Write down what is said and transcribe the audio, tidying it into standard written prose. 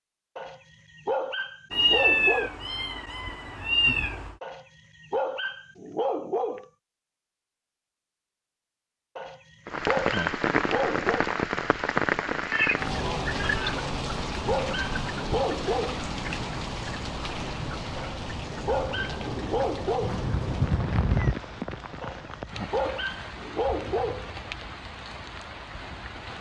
(no speech)